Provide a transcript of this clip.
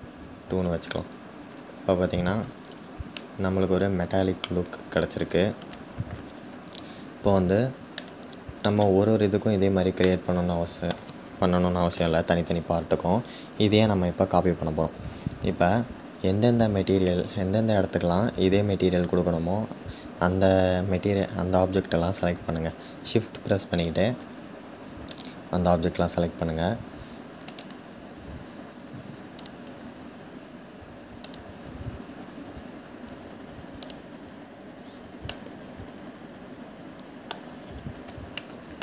தூண் வச்சுக்கலாம். இப்போ பார்த்திங்கன்னா நம்மளுக்கு ஒரு மெட்டாலிக் லுக் கிடச்சிருக்கு. இப்போ வந்து நம்ம ஒரு இதுக்கும் இதே மாதிரி க்ரியேட் பண்ணணும்னு அவசியம் இல்லை. தனித்தனி பார்ட்டுக்கும் இதையே நம்ம இப்போ காப்பி பண்ண போகிறோம். இப்போ எந்தெந்த இடத்துக்கெலாம் இதே மெட்டீரியல் கொடுக்கணுமோ அந்த ஆப்ஜெக்டெல்லாம் செலக்ட் பண்ணுங்கள். ஷிஃப்ட் ப்ரெஸ் பண்ணிக்கிட்டு அந்த ஆப்ஜெக்ட்லாம் செலக்ட் பண்ணுங்கள்.